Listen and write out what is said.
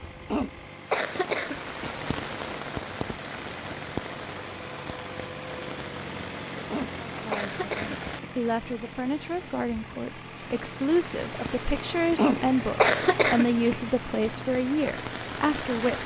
We left with the Furniture Garden Court, exclusive of the pictures and books, and the use of the place for a year, after which